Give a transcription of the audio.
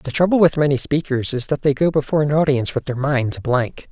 The trouble with many speakers is that they go before an audience with their minds blank.